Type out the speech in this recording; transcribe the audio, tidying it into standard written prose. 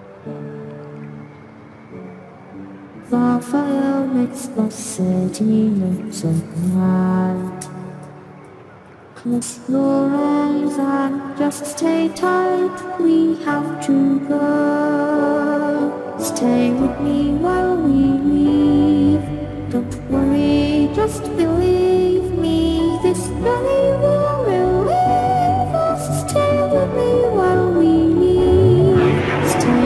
Varför växtlossetider som allt? Close your eyes and just stay tight, we have to go. Stay with me while we leave. Don't worry, just believe me, this journey will relieve us. Stay with me while we leave.